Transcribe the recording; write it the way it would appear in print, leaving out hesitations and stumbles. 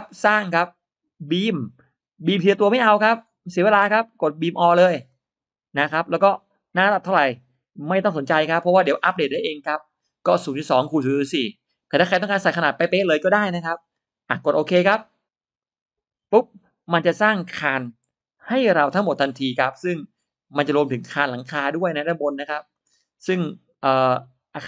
สร้างครับบีมทีละตัวไม่เอาครับเสียเวลาครับกดบีมออเลยนะครับแล้วก็หน้าเท่าไหร่ไม่ต้องสนใจครับเพราะว่าเดี๋ยวอัปเดตได้เองครับก็ 0.2 คูณ 0.4 แต่ถ้าใครต้องการใส่ขนาดเป๊ะๆเลยก็ได้นะครับกดโอเคครับปุ๊บมันจะสร้างคานให้เราทั้งหมดทันทีครับซึ่งมันจะรวมถึงคานหลังคาด้วยนะด้านบนนะครับซึ่งอา